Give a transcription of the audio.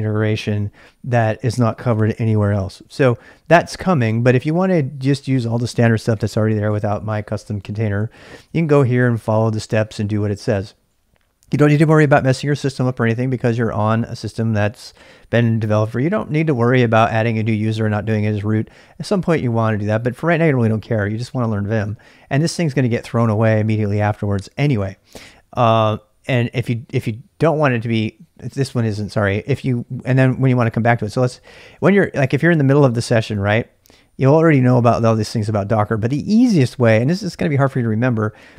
iteration that is not covered anywhere else. So that's coming, but if you want to just use all the standard stuff that's already there without my custom container, you can go here and follow the steps and do what it says. You don't need to worry about messing your system up or anything because you're on a system that's been developed for you. You don't need to worry about adding a new user or not doing it as root. At some point you want to do that, but for right now you really don't care. You just want to learn Vim. And this thing's going to get thrown away immediately afterwards anyway. And if you don't want it to be, this one isn't, sorry, and then when you want to come back to it. So when you're, like if you're in the middle of the session, right, you'll already know about all these things about Docker, but the easiest way, and this is going to be hard for you to remember,